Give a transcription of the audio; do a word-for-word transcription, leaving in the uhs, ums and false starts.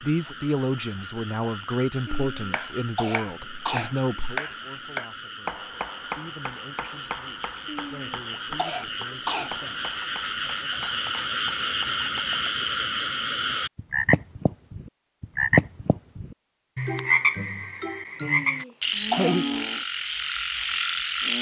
These theologians were now of great importance in the world, and no poet or philosopher, even in ancient Greece, where they were treated with most respect. Hey.